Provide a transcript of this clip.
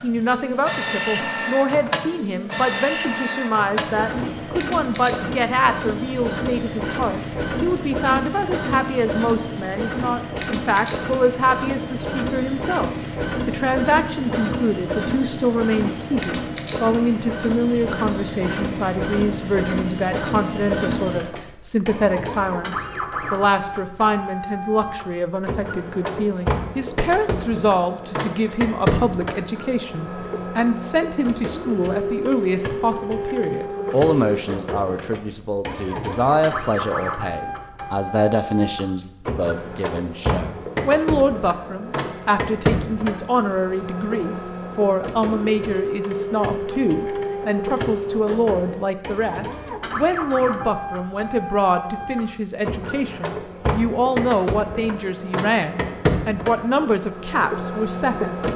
He knew nothing about the cripple, nor had seen him, but ventured to surmise that, could one but get at the real state of his heart, he would be found about as happy as most men, if not, in fact, full as happy as the speaker himself. The transaction concluded, the two still remained seated, falling into familiar conversation, by degrees verging into that confidential sort of sympathetic silence, the last refinement and luxury of unaffected good feeling. His parents resolved to give him a public education, and sent him to school at the earliest possible period. All emotions are attributable to desire, pleasure, or pain, as their definitions above given show. When Lord Buckram, after taking his honorary degree, for alma mater is a snob too, and truckles to a lord like the rest, when Lord Buckram went abroad to finish his education, you all know what dangers he ran, and what numbers of caps were setted